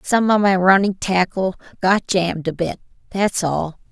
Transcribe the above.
Some of my running tackle got jammed a bit, that's all.